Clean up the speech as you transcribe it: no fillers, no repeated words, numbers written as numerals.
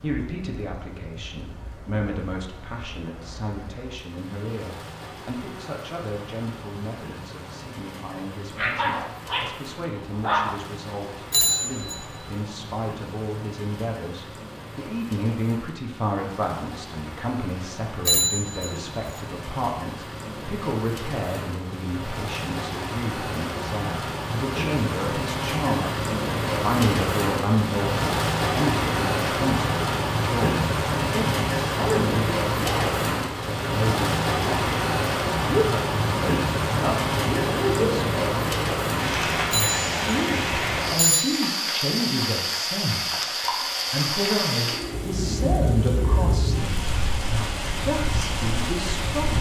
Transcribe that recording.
He repeated the application, murmured a most passionate salutation in her ear, and took such other gentle methods of signifying his presence as persuaded him that she was resolved to sleep in spite of all his endeavours. The evening being pretty far advanced, and the company separated into their respective apartments, Pickle repaired with the impatience of youth and desire to the chamber of his charmer, finding the door unbolted, these changes of sense, and for I discerned across them that dusty distraught.